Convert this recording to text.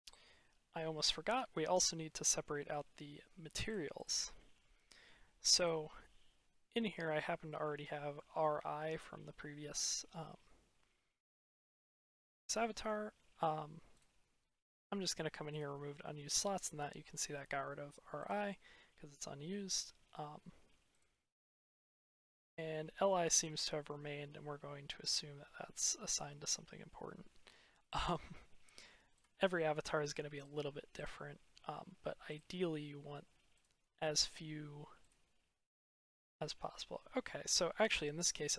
I almost forgot, we also need to separate out the materials. So in here I happen to already have RI from the previous avatar. I'm just going to come in here, remove unused slots, and that you can see that got rid of RI because it's unused. And LI seems to have remained, and we're going to assume that that's assigned to something important. Every avatar is going to be a little bit different, but ideally you want as few as possible. Okay, so actually in this case